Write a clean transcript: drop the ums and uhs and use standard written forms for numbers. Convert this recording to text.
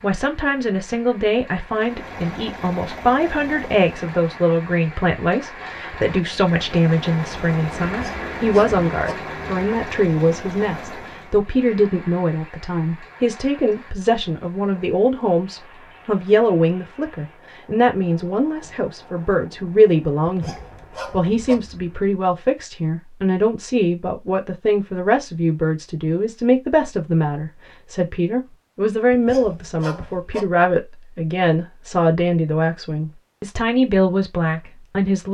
Why, sometimes in a single day I find and eat almost 500 eggs of those little green plant lice that do so much damage in the spring and summer. He was on guard, for in that tree was his nest, though Peter didn't know it at the time. He has taken possession of one of the old homes of Yellow-wing the Flicker, and that means one less house for birds who really belong here. Well, he seems to be pretty well fixed here, and I don't see but what the thing for the rest of you birds to do is to make the best of the matter, said Peter. It was the very middle of the summer before Peter Rabbit again saw Dandy the Waxwing. His tiny bill was black, and his